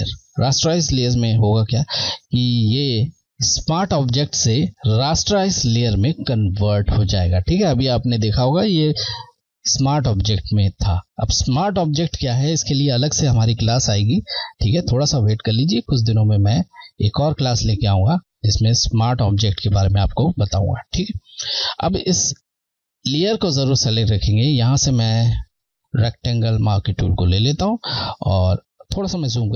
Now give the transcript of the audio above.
Rasterise layer में होगा क्या कि ये स्मार्ट ऑब्जेक्ट से रास्टराइज लेयर में कन्वर्ट हो जाएगा। ठीक है, अभी आपने देखा होगा ये स्मार्ट ऑब्जेक्ट में था। अब स्मार्ट ऑब्जेक्ट क्या है, इसके लिए अलग से हमारी क्लास आएगी। ठीक है, थोड़ा सा वेट कर लीजिए, कुछ दिनों में मैं एक और क्लास लेके आऊंगा जिसमें स्मार्ट ऑब्जेक्ट के बारे में आपको बताऊंगा। ठीक है, अब इस लेयर को जरूर सेलेक्ट रखेंगे। यहां से मैं रेक्टेंगल मार्कर टूल को ले लेता हूं और थोड़ा सा मैं जूम